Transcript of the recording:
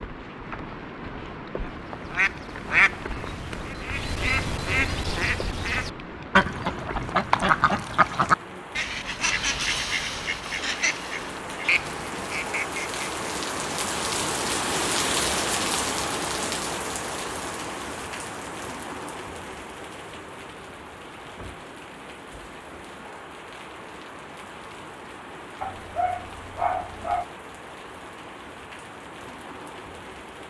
(no speech)